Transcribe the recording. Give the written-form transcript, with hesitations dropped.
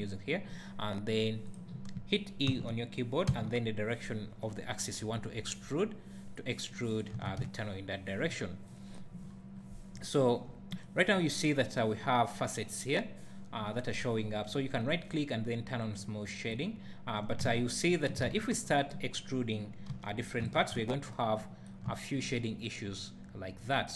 using here, and then hit E on your keyboard, and then the direction of the axis you want to extrude the tunnel in that direction. So right now you see that we have facets here that are showing up, so you can right click and then turn on smooth shading, but you see that if we start extruding different parts, we're going to have a few shading issues like that.